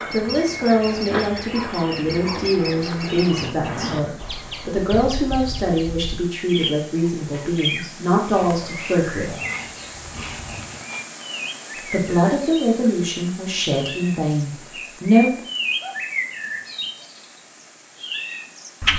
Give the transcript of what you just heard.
The boy squirrels may like to be called little dears and things of that sort, but the girls who love study wish to be treated like reasonable beings, not dolls to flirt with. The blood of the revolution was shed in vain. No